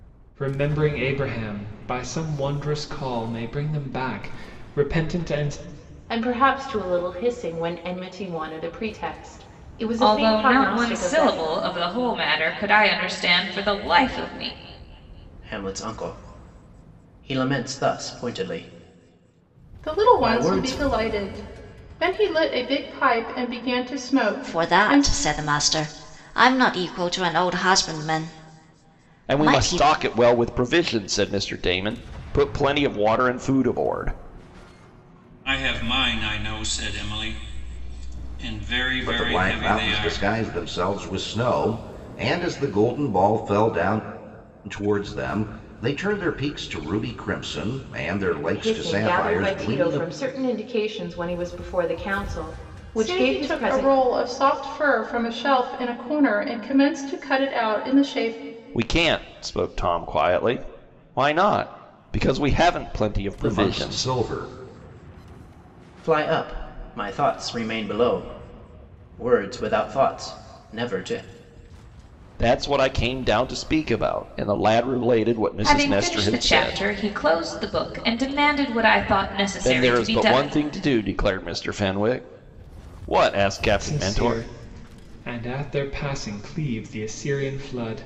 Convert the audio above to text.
remembering Abraham, by some wondrous call, may bring them back, repentant and perhaps to a little hissing when enmity wanted a pretext. It was although not one syllable of the whole matter could I understand for the life of me. Hamlet's uncle. He laments thus pointedly. The little ones would be delighted. Then he lit a big pipe and began to smoke. For that, said the master, I'm not equal to an old husbandman. And we must stock it well with provisions, said Mr. Damon. Put plenty of water and food aboard. I have mine, I know, said Emily. And very, very heavy they are. But the Black Mountains disguised themselves with snow, and as the golden ball fell down towards them, they turned their peaks to ruby crimson, and their lakes to sapphires. Gathered by Tito from certain indications when he was before the council, which gave his present. He took a roll of soft fur from a shelf in a corner and commenced to cut it out in the shape. We can't, spoke Tom quietly. Why not? Because we haven't plenty of provisions. Silver. Fly up. My thoughts remain below. Words without thoughts, never to. That's what I came down to speak about, and the lad related what Mrs. Nestor had said. Having finished the chapter, he closed the book and demanded what I thought necessary to be done. Then there is but one thing to do, declared Mr. Fenwick. What? Asked Captain Mentor. And at their passing cleaved the Assyrian flood.